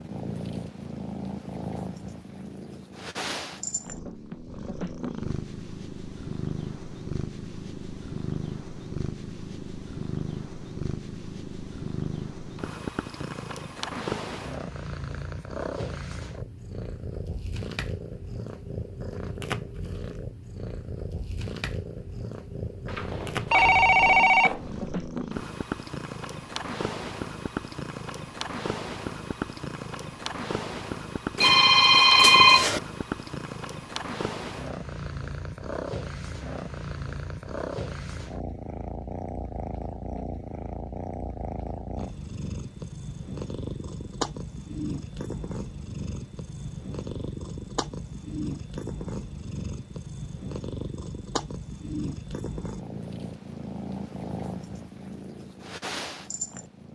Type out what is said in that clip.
(no speech)